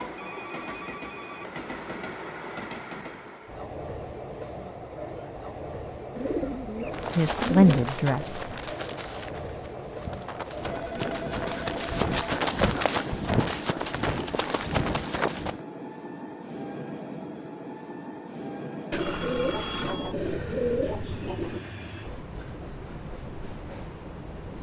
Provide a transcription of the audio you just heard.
His splendid dress.